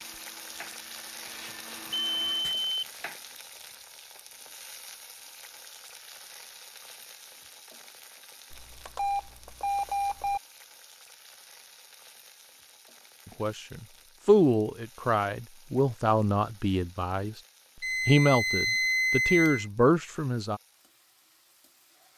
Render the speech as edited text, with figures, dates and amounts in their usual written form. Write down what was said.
Question. Fool, it cried, wilt thou not be advised? He melted. The tears burst from his eyes.